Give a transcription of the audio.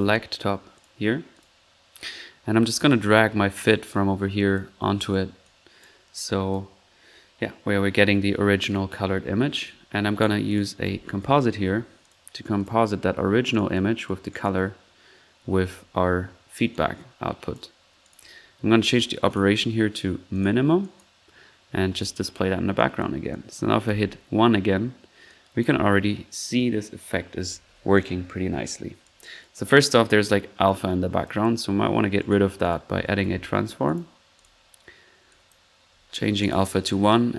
select top here, and I'm just going to drag my fit from over here onto it. So yeah, where we're getting the original colored image, and I'm going to use a composite here to composite that original image with the color with our feedback output. I'm going to change the operation here to minimum and just display that in the background again. So now if I hit 1 again, we can already see this effect is working pretty nicely. So first off, there's like alpha in the background, so we might want to get rid of that by adding a transform, changing alpha to 1